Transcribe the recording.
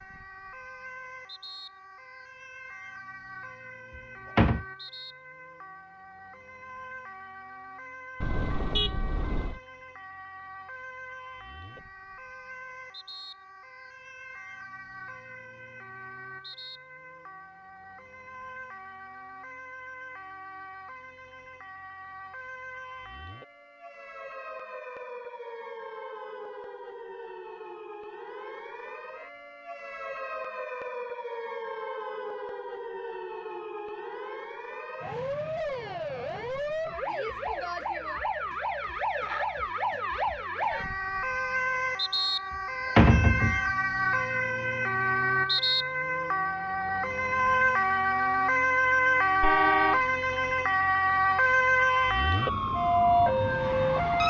(no speech)